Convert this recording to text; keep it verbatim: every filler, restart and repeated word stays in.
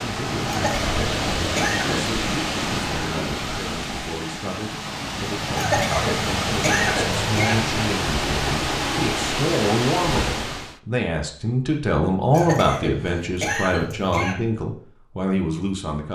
They asked him to tell them all about the adventures of Private John Binkle while he was loose on the